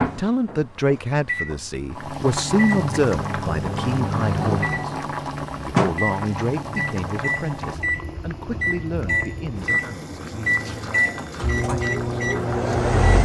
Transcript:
talent that Drake had for the sea was soon observed by the keen-eyed hawkers. Before long, Drake became his apprentice and quickly learned the ins and outs of sea.